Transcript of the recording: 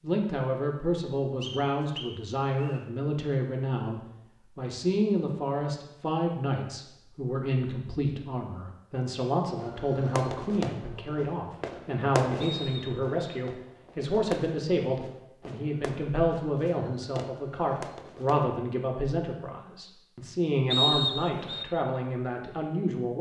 Linked, however, Percival was roused to a desire of military renown by seeing in the forest 5 knights who were in complete armor. Then Sir Launcelot told him how the queen had been carried off, and how, in hastening to her rescue, his horse had been disabled, and he had been compelled to avail himself of the cart rather than give up his enterprise. Seeing an armed knight traveling in that unusual way,